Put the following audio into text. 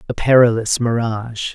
a perilous mirage.